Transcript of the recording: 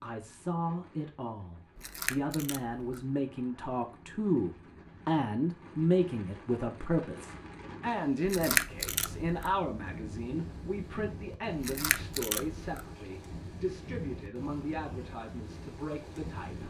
I saw it all. The other man was making talk too, and making it with a purpose. And in any case, in our magazine, we print the end of each story separately, distributed among the advertisements to break the type.